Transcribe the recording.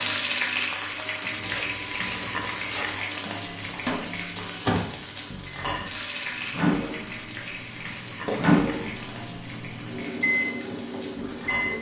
(no speech)